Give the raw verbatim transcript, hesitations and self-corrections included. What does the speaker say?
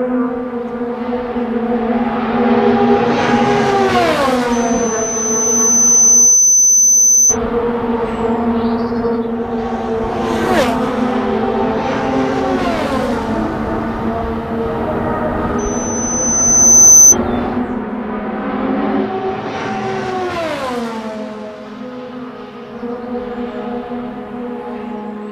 (no speech)